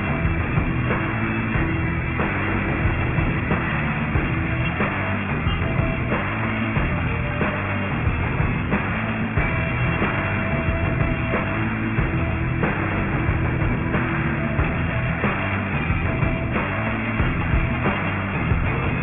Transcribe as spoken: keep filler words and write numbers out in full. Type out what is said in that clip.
(no speech)